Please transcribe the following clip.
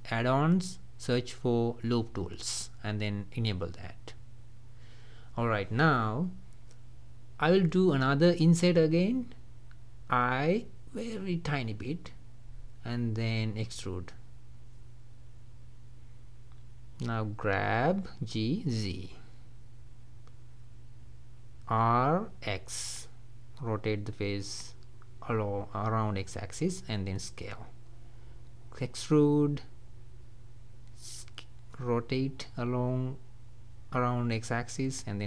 add-ons, search for loop tools, and then enable that. Alright, now I will do another insert again, very tiny bit, and then extrude. Now grab GZ, RX, rotate the face around x-axis, and then scale. Extrude, rotate around x-axis, and then